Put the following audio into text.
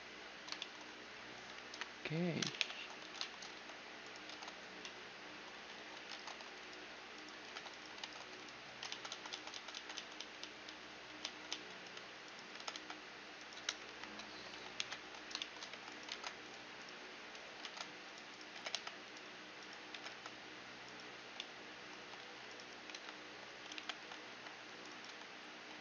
Ok.